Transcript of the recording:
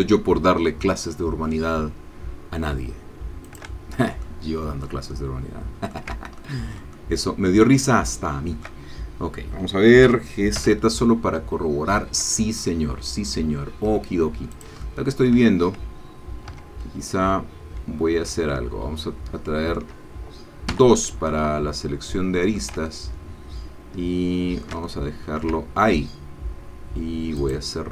Yo por darle clases de urbanidad a nadie. Yo dando clases de urbanidad. Eso me dio risa hasta a mí. Ok, vamos a ver. GZ solo para corroborar. Sí, señor. Sí, señor. Okidoki. Lo que estoy viendo, quizá voy a hacer algo. Vamos a traer 2 para la selección de aristas. Y vamos a dejarlo ahí. Y voy a hacer